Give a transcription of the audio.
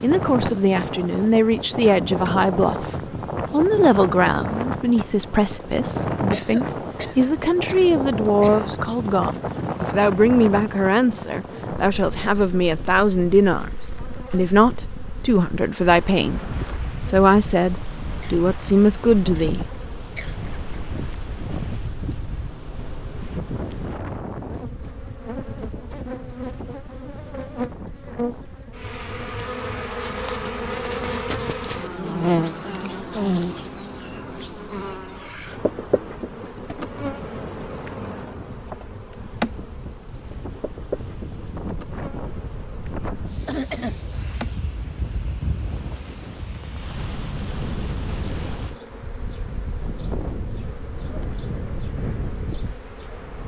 In the course of the afternoon they reached the edge of a high bluff. On the level ground, beneath this precipice, said the Sphinx, is the country of the dwarves called Gob. If thou bring me back her answer, thou shalt have of me 1,000 dinars, and if not, 200 for thy pains. So I said, do what seemeth good to thee.